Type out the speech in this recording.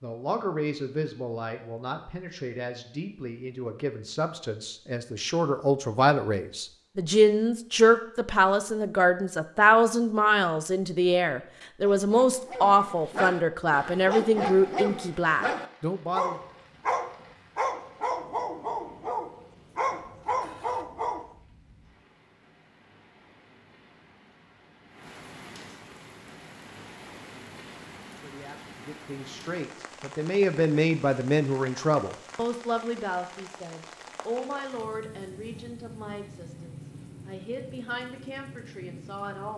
The longer rays of visible light will not penetrate as deeply into a given substance as the shorter ultraviolet rays. The jinns jerked the palace and the gardens 1,000 miles into the air. There was a most awful thunderclap, and everything grew inky black. Don't bother. Get things straight, but they may have been made by the men who were in trouble. Most lovely Balth, he said, "O my lord and regent of my existence, I hid behind the camphor tree and saw it all.